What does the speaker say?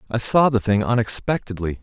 I saw the thing unexpectedly.